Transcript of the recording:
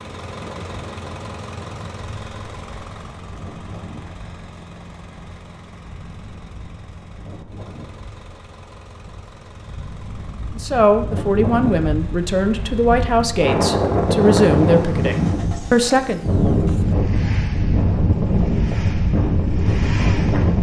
So, the 41 women returned to the White House gates to resume their picketing. For a second.